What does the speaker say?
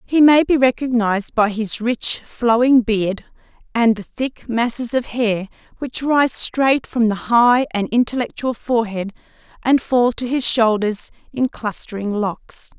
He may be recognized by his rich, flowing beard and the thick masses of hair which rise straight from the high and intellectual forehead and fall to his shoulders in clustering locks.